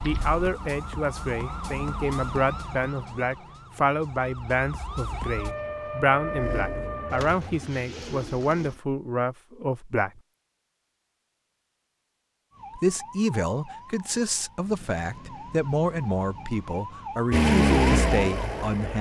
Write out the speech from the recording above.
The outer edge was gray, then came a broad band of black, followed by bands of gray, brown and black. Around his neck was a wonderful ruff of black. This evil consists of the fact that more and more people are refusing to stay unhappy.